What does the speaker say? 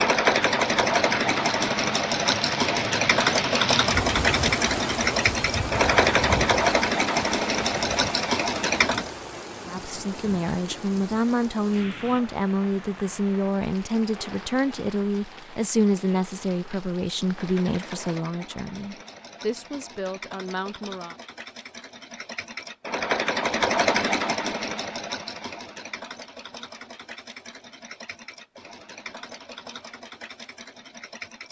Absent the marriage, when Madame Montoni informed Emily that the Signor intended to return to Italy as soon as the necessary preparation could be made for so long a journey. This was built on Mount Murano.